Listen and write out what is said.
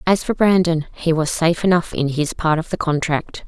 As for Brandon, he was safe enough in his part of the contract.